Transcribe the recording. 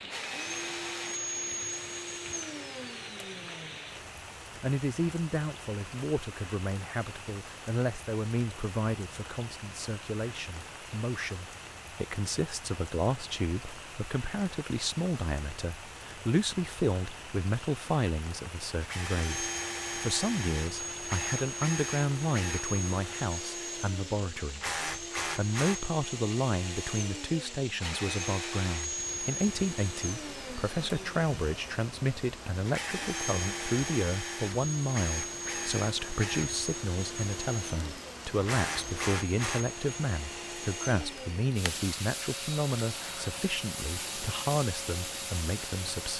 And it is even doubtful if water could remain habitable unless there were means provided for constant circulation, motion. It consists of a glass tube of comparatively small diameter, loosely filled with metal filings of a certain grade. For some years, I had an underground line between my house and laboratory, and no part of the line between the two stations was above ground. In 1880, Professor Trowbridge transmitted an electrical current through the earth for 1 mile so as to produce signals in a telephone, to elapse before the intellect of man could grasp the meaning of these natural phenomena sufficiently to harness them and make them subsist.